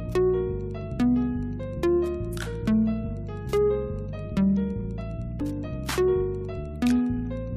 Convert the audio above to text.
(no speech)